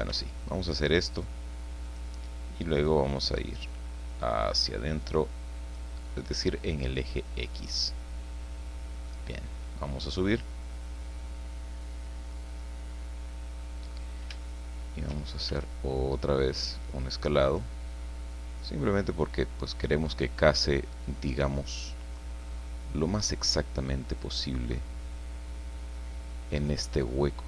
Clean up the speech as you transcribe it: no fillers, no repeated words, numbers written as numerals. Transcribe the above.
Bueno, sí, vamos a hacer esto y luego vamos a ir hacia adentro, es decir, en el eje X. Bien, vamos a subir y vamos a hacer otra vez un escalado, simplemente porque pues queremos que case, digamos, lo más exactamente posible en este hueco